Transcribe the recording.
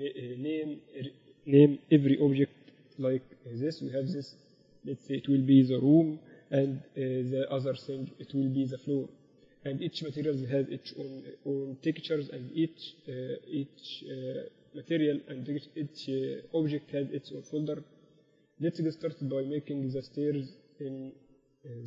name every object like this. We have this, let's say it will be the room, and the other thing, it will be the floor. And each material has its own textures, and each material and each object has its own folder. Let's get started by making the stairs in